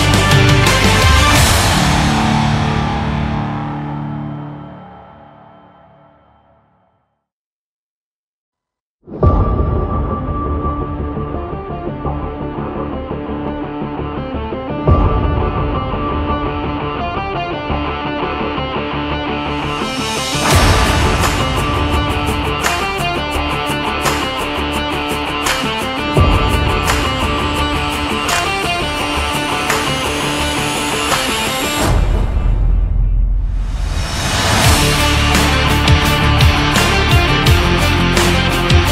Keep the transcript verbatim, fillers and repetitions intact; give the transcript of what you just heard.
(no speech)